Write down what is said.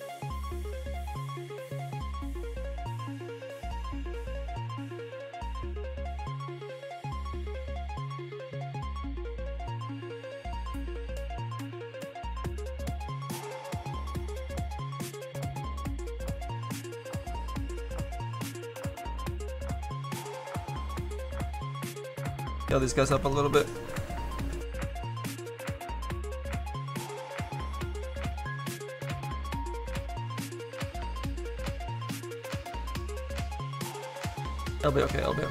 Scale these guys up a little bit. I'll be okay,